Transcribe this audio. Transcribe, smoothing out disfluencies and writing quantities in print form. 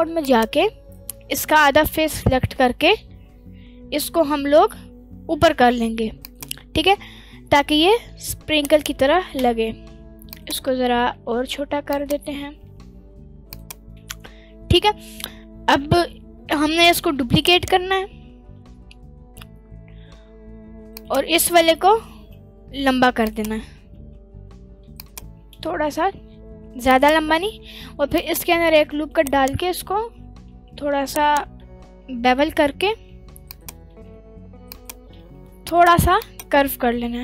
में जाके इसका आधा फेस सिलेक्ट करके इसको हम लोग ऊपर कर लेंगे, ठीक है, ताकि ये स्प्रिंकल की तरह लगे। इसको ज़रा और छोटा कर देते हैं, ठीक है। अब हमने इसको डुप्लीकेट करना है और इस वाले को लंबा कर देना है, थोड़ा सा ज़्यादा लंबा नहीं। और फिर इसके अंदर एक लूप कट डाल के इसको थोड़ा सा बेवल करके थोड़ा सा कर्व कर लेना है।